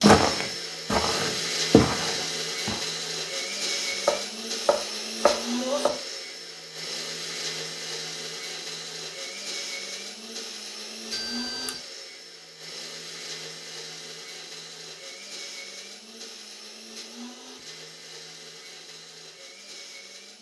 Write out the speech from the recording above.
(no speech)